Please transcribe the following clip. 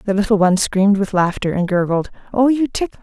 The little one screamed with laughter and gurgled, "Oh, you tickle!"